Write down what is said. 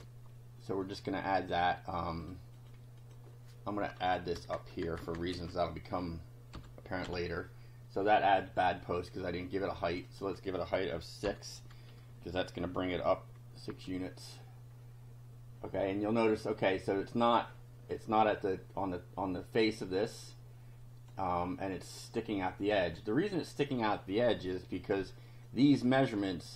So we're just going to add that. I'm going to add this up here for reasons that'll become apparent later. So that adds bad post because I didn't give it a height. So let's give it a height of 6 because that's going to bring it up 6 units. Okay, and you'll notice. Okay, so it's not at the on the face of this, and it's sticking out the edge. The reason it's sticking out the edge is because these measurements